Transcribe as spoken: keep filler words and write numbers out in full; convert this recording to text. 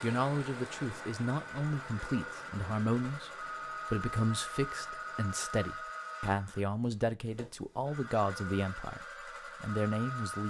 Your knowledge of the truth is not only complete and harmonious, but it becomes fixed and steady. Pantheon was dedicated to all the gods of the empire, and their name was Li.